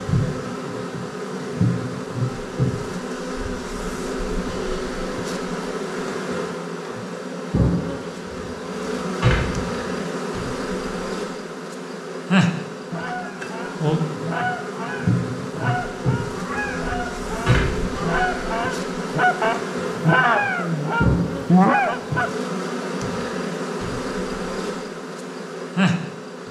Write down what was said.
(no speech)